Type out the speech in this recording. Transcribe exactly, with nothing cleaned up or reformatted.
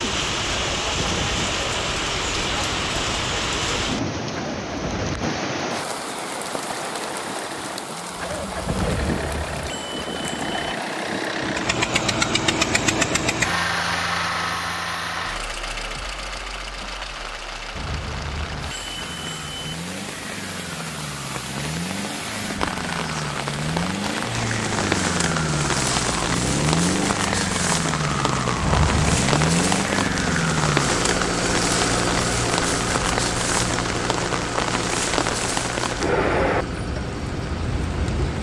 (no speech)